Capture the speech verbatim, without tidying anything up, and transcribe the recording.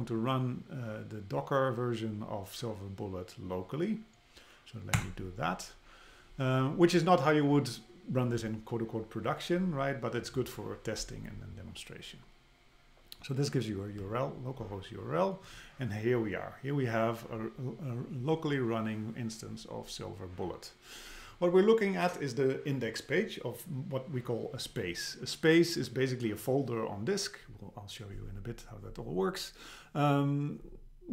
to run uh, the Docker version of Silverbullet locally. So let me do that, uh, which is not how you would run this in quote unquote production, right? But it's good for testing and then demonstration. So this gives you a U R L, localhost U R L, and here we are. Here we have a, a locally running instance of Silverbullet. What we're looking at is the index page of what we call a space. A space is basically a folder on disk. Well, I'll show you in a bit how that all works. Um,